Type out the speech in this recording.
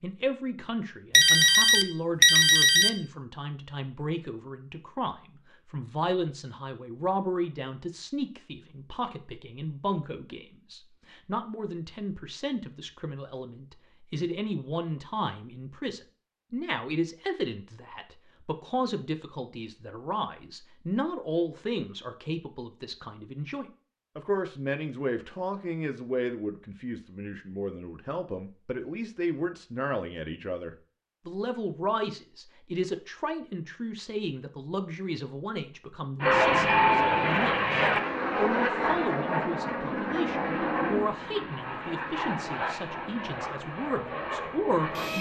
In every country, an unhappily large number of men from time to time break over into crime, from violence and highway robbery down to sneak thieving, pocket-picking, and bunco games. Not more than 10% of this criminal element is at any one time in prison. Now, it is evident that, because of difficulties that arise, not all things are capable of this kind of enjoyment. Of course, Manning's way of talking is a way that would confuse the Venusian more than it would help him, but at least they weren't snarling at each other. The level rises. It is a trite and true saying that the luxuries of one age become the necessities of the next, or may follow an increase of population, or a heightening of the efficiency of such agents as were those, or